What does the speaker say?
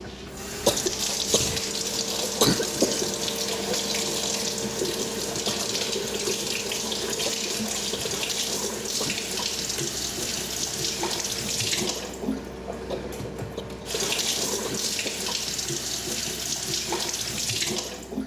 (no speech)